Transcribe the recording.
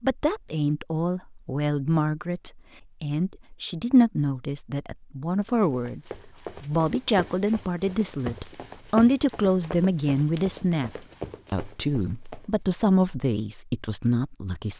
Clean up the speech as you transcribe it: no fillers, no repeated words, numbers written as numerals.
But that ain't all, wailed Margaret, and she did not notice that at one of her words Bobby chuckled and parted his lips, only to close them again with a snap. Out too. But to some of these it was not lucky